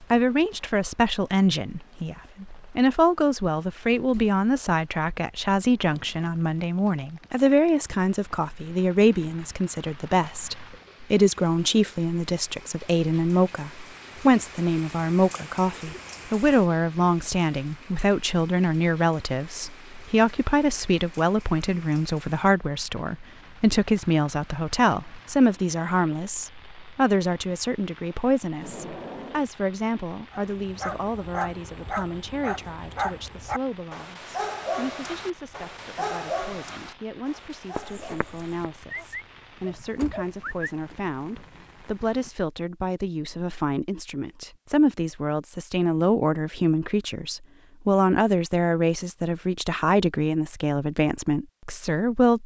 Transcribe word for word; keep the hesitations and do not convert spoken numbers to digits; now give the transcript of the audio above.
"I've arranged for a special engine," he added, "and if all goes well the freight will be on the sidetrack at Chazy Junction on Monday morning. Of the various kinds of coffee the Arabian is considered the best. It is grown chiefly in the districts of Aden and Mocha, whence the name of our Mocha coffee." A widower of long standing, without children or near relatives, he occupied a suite of well-appointed rooms over the hardware store, and took his meals at the hotel. Some of these are harmless, others are to a certain degree poisonous, as for example are the leaves of all the varieties of the plum and cherry tribe to which the sloe belongs. When a physician suspects that the blood is poisoned, he at once proceeds to a chemical analysis, and if certain kinds of poison are found, the blood is filtered by the use of a fine instrument. Some of these worlds sustain a low order of human creatures, while on others there are races that have reached a high degree in the scale of advancement. "Sir, will